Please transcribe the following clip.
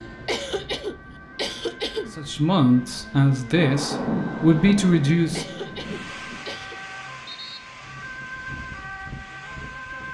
Such months as this would be to reduce